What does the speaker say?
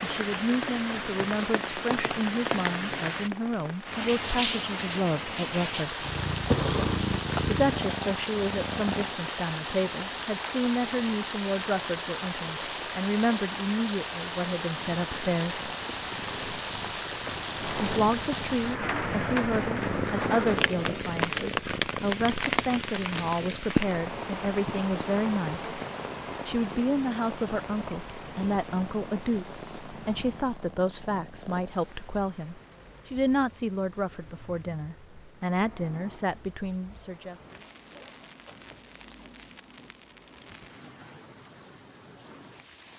She would meet him with the remembrance fresh in his mind, as in her own, of those passages of love at Retford. The Duchess, though she was at some distance down the table, had seen that her niece and Lord Rufford were entering, and remembered immediately what had been said upstairs. With logs of trees, a few hurdles, and other field appliances, a rustic banqueting hall was prepared, and everything was very nice. She would be in the house of her uncle, and that uncle a duke, and she thought that those facts might help to quell him. She did not see Lord Rufford before dinner, and at dinner sat between Sir Geoffrey.